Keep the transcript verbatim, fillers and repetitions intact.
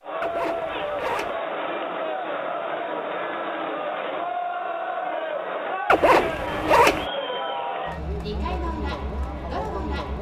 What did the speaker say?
(no speech)